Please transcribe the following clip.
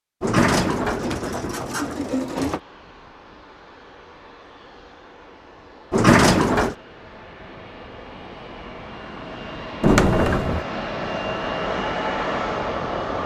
(no speech)